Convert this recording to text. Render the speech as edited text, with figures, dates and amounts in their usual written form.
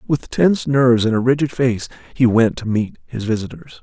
With tense nerves and a rigid face, he went to meet his visitors.